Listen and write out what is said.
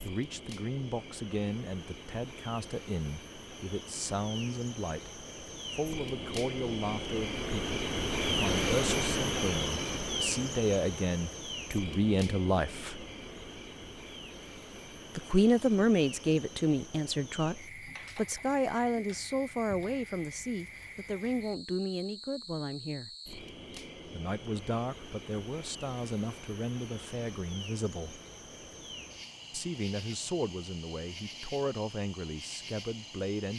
reached the green box again, and the Tadcaster Inn, with its sounds and light, full of the cordial laughter of the people, found Ursus and Homer to see Dea again, to re-enter life. "The Queen of the Mermaids gave it to me," answered Trot. "But Sky Island is so far away from the sea that the ring won't do me any good while I'm here." The night was dark, but there were stars enough to render the Fairgreen visible. Perceiving that his sword was in the way, he tore it off angrily, scabbard, blade, and